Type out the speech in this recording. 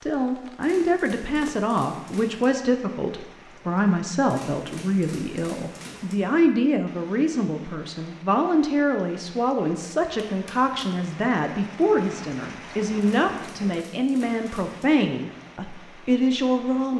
Still, I endeavored to pass it off, which was difficult, for I myself felt really ill. The idea of a reasonable person voluntarily swallowing such a concoction as that before his dinner is enough to make any man profane. It is your rum,